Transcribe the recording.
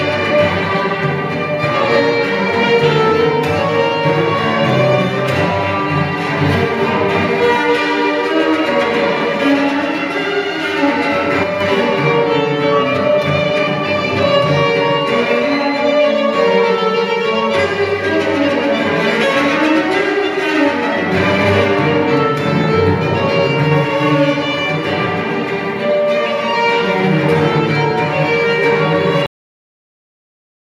(no speech)